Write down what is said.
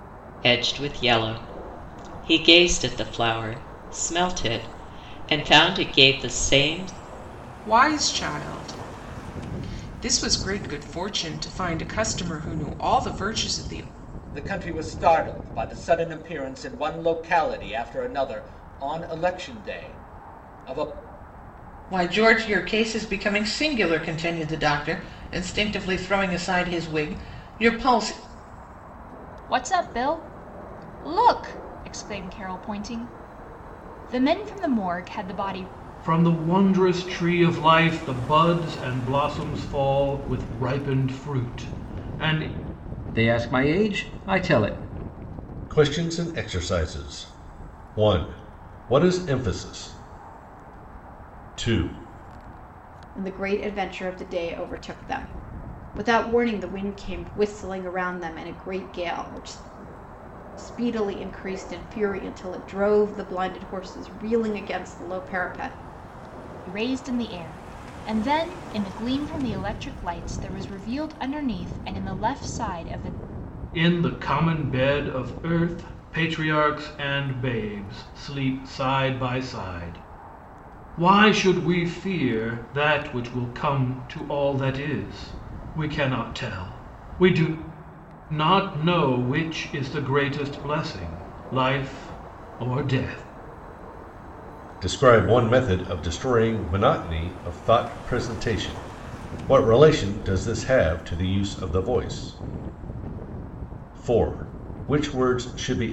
edged with yellow. He gazed at the flower, smelt it, and found it gave the same. Wise child! This was great good fortune to find a customer who knew all the virtues of the... The country was startled by the sudden appearance in one locality after another on election day of a... Why, George, your case is becoming singular, continued the doctor, instinctively throwing aside his wig. Your pulse... What's up, Bill? Look! Exclaimed Carol, pointing. The men from the morgue had the body... From the wondrous tree of life the buds and blossoms fall with ripened fruit, and... They ask my age, I tell it. Questions and exercises. 1. What is emphasis? 2. And the great adventure of the day overtook them. Without warning, the wind came whistling around them in a great gale, which speedily increased in fury until it drove the blinded horses reeling against the low parapet. Raised in the air, and then, in the gleam from the electric lights, there was revealed underneath and in the left side of the... In the common bed of earth, patriarchs and babes sleep side by side. Why should we fear that which will come to all that is? We cannot tell. We do not know which is the greatest blessing, life or death. Describe one method of destroying monotony of thought presentation. What relation does this have to the use of the voice? 4. Which words should be